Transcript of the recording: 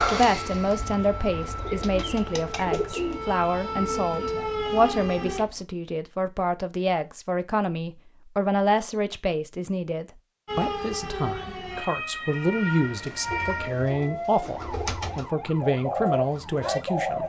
The best and most tender paste is made simply of eggs, flour and salt. Water may be substituted for part of the eggs for economy, or when a less rich paste is needed. At this time, carts were little used except for carrying offal and for conveying criminals to execution.